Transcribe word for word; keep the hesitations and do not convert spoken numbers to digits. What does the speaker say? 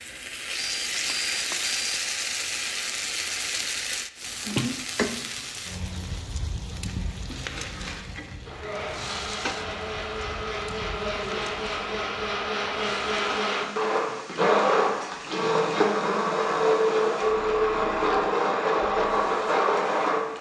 (no speech)